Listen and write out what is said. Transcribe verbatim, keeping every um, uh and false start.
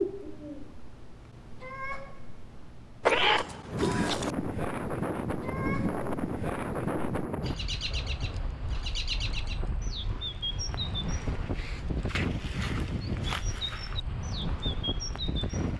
(no speech)